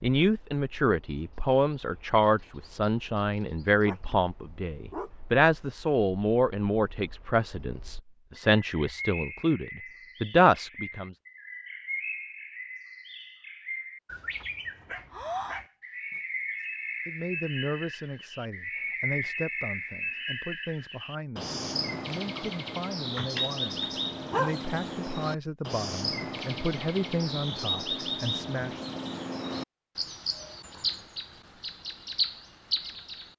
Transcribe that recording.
In youth and maturity, poems are charged with sunshine and varied pomp of day. But as the soul more and more takes precedence, the sensuous still included, the dusk becomes It made them nervous and excited, and they stepped on things and put things behind them, and then couldn't find them when they wanted them. And they packed the pies at the bottom and put heavy things on top and smashed them.